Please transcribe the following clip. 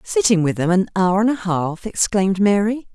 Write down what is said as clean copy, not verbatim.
"Sitting with them an hour and a half!" exclaimed Mary.